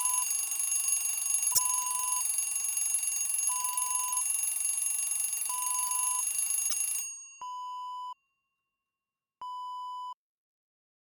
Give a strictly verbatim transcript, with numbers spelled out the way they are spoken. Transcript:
(no speech)